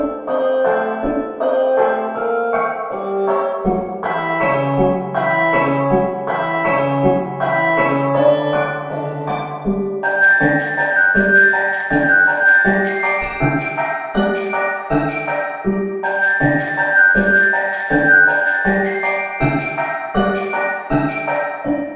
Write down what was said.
(no speech)